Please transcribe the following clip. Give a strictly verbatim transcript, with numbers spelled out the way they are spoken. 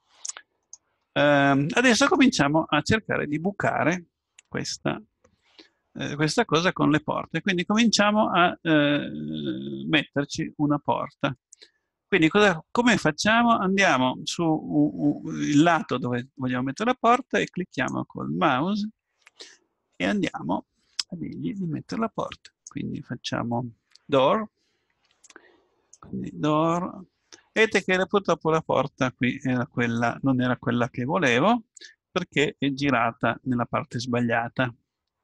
Eh, adesso cominciamo a cercare di bucare questa, eh, questa cosa con le porte. Quindi cominciamo a eh, metterci una porta. Quindi cosa, come facciamo? Andiamo sul lato dove vogliamo mettere la porta e clicchiamo col mouse e andiamo a dirgli di mettere la porta. Quindi facciamo door, quindi door. Vedete che purtroppo la porta qui era quella, non era quella che volevo, perché è girata nella parte sbagliata.